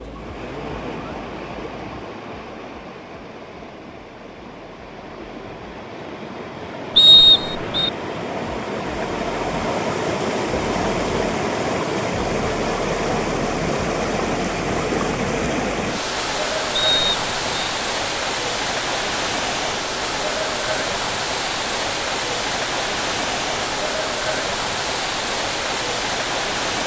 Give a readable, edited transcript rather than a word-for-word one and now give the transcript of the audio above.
(no speech)